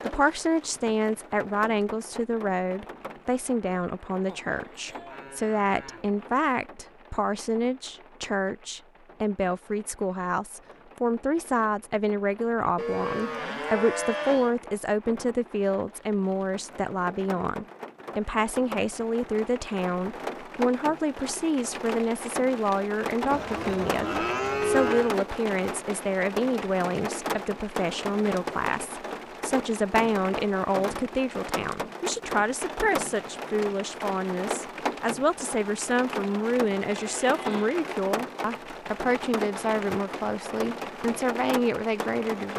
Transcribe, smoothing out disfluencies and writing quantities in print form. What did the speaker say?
The parsonage stands at right angles to the road, facing down upon the church, so that, in fact, parsonage, church, and Belfried Schoolhouse form three sides of an irregular oblong, of which the fourth is open to the fields and moors that lie beyond. In passing hastily through the town, one hardly perceives where the necessary lawyer and doctor can live. So little appearance is there of any dwellings of the professional middle class, such as abound in our old cathedral town. You should try to suppress such foolish fondness, as well to save your son from ruin as yourself from ridicule. Approaching the observer more closely, and surveying it with a greater degree